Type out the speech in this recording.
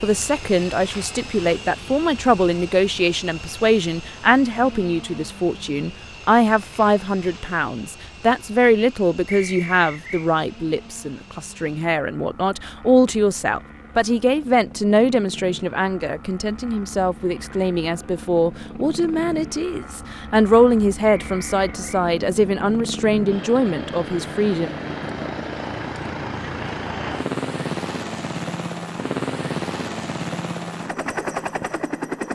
For the second, I shall stipulate that for my trouble in negotiation and persuasion, and helping you to this fortune, I have £500. That's very little because you have the ripe lips and clustering hair and whatnot, all to yourself. But he gave vent to no demonstration of anger, contenting himself with exclaiming as before, "What a man it is!" and rolling his head from side to side as if in unrestrained enjoyment of his freedom.